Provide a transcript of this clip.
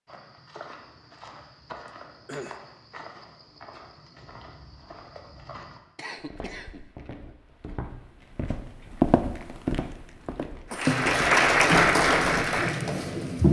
(no speech)